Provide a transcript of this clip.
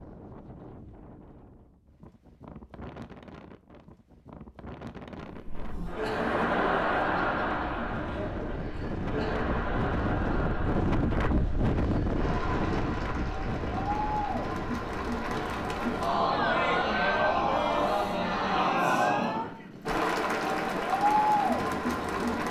(no speech)